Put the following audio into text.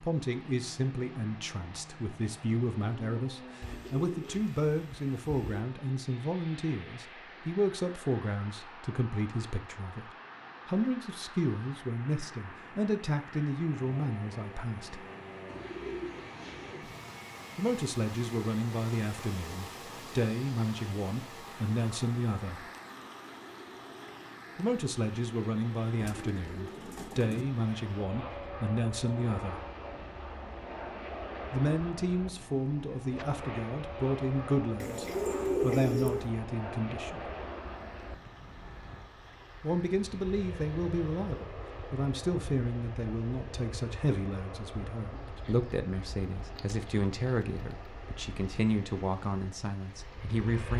Ponting is simply entranced with this view of Mount Erebus, and with the two bergs in the foreground and some volunteers, he works up foregrounds to complete his picture of it. Hundreds of skuas were nesting and attacked in the usual manner as I passed. The motor sledges were running by the afternoon, Day managing one and Nelson the other. The motor sledges were running by the afternoon, Day managing one and Nelson the other. The men teams formed of the afterguard brought in good loads, but they are not yet in condition. One begins to believe they will be reliable, but I'm still fearing that they will not take such heavy loads as we'd hoped. He looked at Mercedes as if to interrogate her, but she continued to walk on in silence, and he refrained